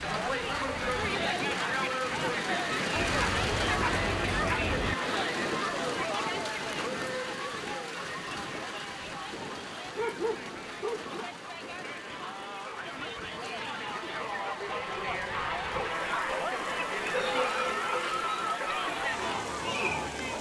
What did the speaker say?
(no speech)